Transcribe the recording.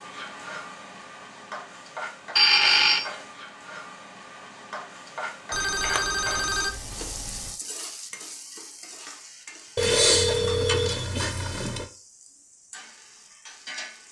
(no speech)